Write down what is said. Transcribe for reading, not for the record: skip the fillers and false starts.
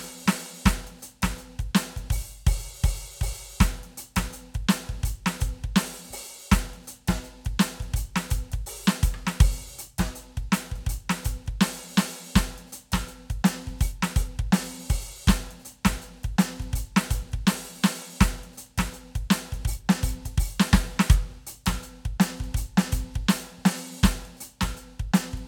(no speech)